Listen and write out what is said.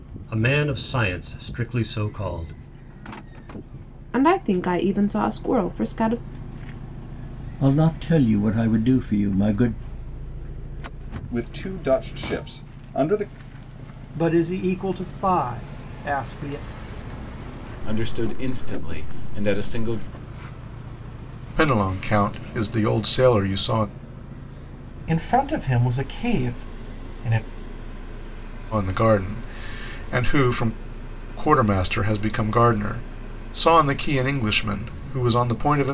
A man of science, strictly so called. And I think I even saw a squirrel frisk out of... I'll not tell you what I would do for you, my good... With 2 Dutch ships, under the... But is he equal to 5? Asked the... Understood instantly, and at a single... Penelon, Count, is the old sailor you saw. In front of him was a cave, and it... On the garden, and who, from quartermaster, has become gardener. Saw on the quay an Englishman, who was on the point of